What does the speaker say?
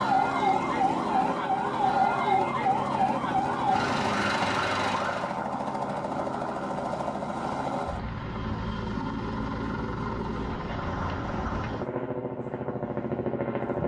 (no speech)